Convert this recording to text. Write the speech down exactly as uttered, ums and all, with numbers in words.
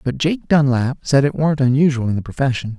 but Jake Dunlap said it weren't unusual in the profession.